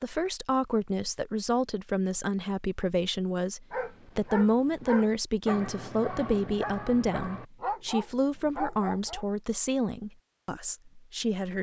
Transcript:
The first awkwardness that resulted from this unhappy privation was, that the moment the nurse began to float the baby up and down, she flew from her arms toward the ceiling. She had her